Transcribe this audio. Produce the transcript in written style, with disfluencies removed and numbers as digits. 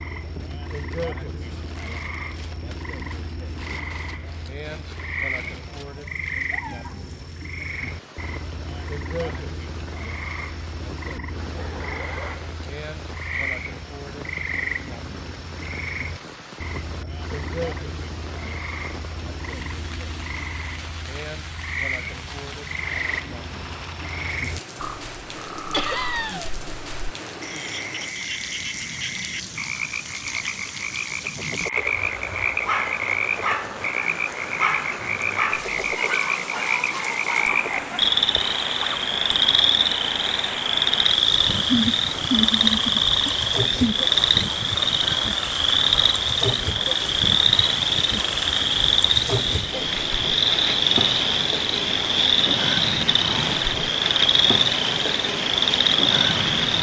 Exactly. That's good. And when I can afford it, Japanese. Exactly. That's good. And when I can afford it, Japanese. Exactly. That's good. And when I can afford it,